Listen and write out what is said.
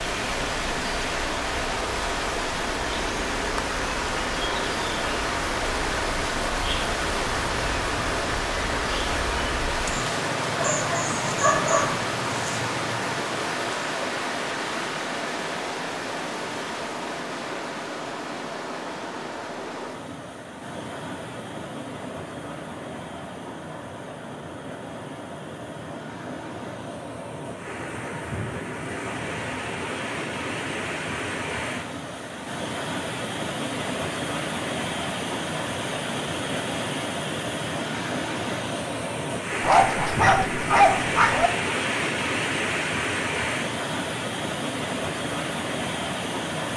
(no speech)